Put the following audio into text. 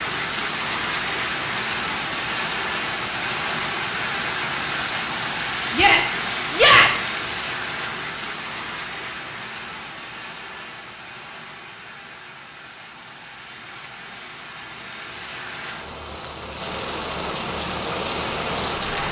Yes! Yes!